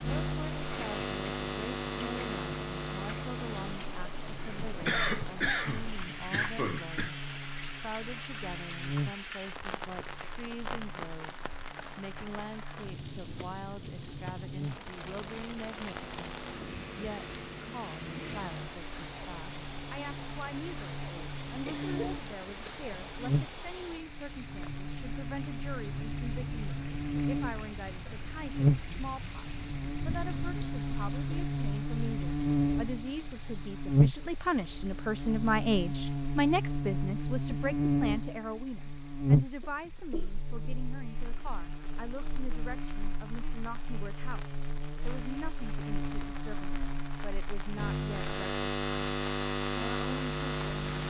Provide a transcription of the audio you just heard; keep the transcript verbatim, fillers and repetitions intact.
Those morning selfies, brisk hairline, and casual belonging access of the race are unseen in all their glory, crowded together in some places like trees in groves, making landscapes of wild, extravagant, bewildering magnificence, yet calm and silent as the sky. I asked why Music, and was relieved there was a fear lest extenuating circumstances should prevent a jury from convicting me if I were indicted for typhus or smallpox, but that a verdict would probably be obtained for measles, a disease which could be sufficiently punished in a person of my age. My next business was to break the plan to Arowhena, and to devise the means for getting her into the car. I looked in the direction of Mister Nosnibor's house. There was nothing to indicate disturbance, but it was not yet breakfast time. There are only two forty-nine